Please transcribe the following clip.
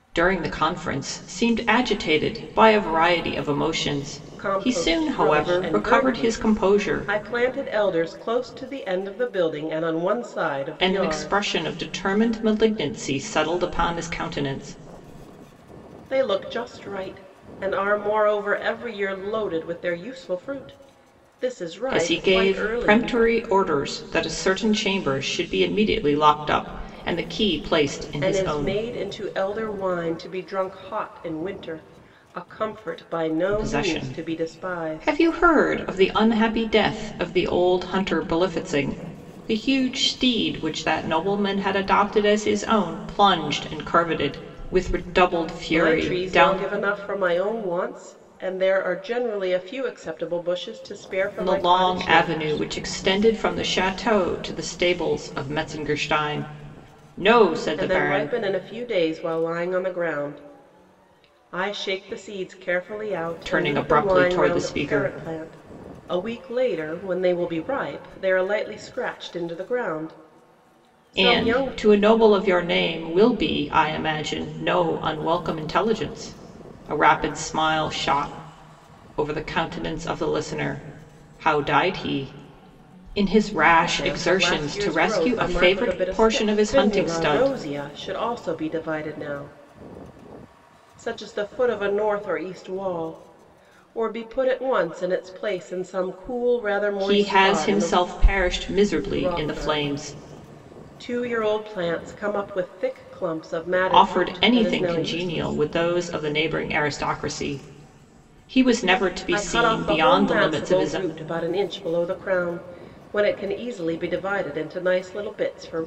during the conference, seemed agitated by a variety of emotions. He soon, however, recovered his composure. I planted elders close to the end of the building and on one side of the yard. And an expression of determined malignancy settled upon his countenance. They look just right, and are moreover every year loaded with their useful fruit. This is right. As he gave peremptory orders that a certain chamber should be immediately locked up, and the key placed in his own. And is made into elder wine to be drunk hot in winter, a comfort by no means to be despised. Have you heard of the unhappy death of the old hunter Berlifitzing? The huge steed which that nobleman had adopted as his own plunged and curveted with redoubled fury. My trees don't give enough for my own wants, and there are generally a few acceptable bushes to spare from the long avenue which extended from the chateau to the stables of Metzengerstein. No, said the Baron. And then ripen in a few days while lying on the ground. I shake the seeds carefully out, turning abruptly toward the speaker. Plant. A week later, when they will be ripe, they are lightly scratched into the ground. And to a noble of your name will be, I imagine, no unwelcome intelligence. A rapid smile shot over the countenance of the listener. How died he? In his rash exertions to rescue a favorite portion of his hunting stud. Should also be divided now, such as the foot of a north or east wall, or be put at once in its place in some cool, rather moist spot. He has himself perished miserably in the flames. 2-year-old plants come up with thick clumps of matted offered anything congenial with those of the neighboring aristocracy. He was never to be seen beyond the limits of his own. About an inch below the crown, when it can easily be divided into nice little bits for